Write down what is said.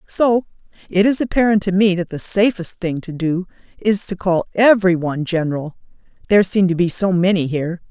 So, it is apparent to me that the safest thing to do is to call everyone General. There seem to be so many here.